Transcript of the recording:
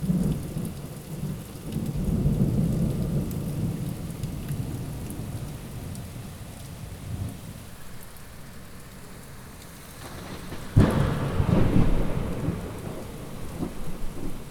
(no speech)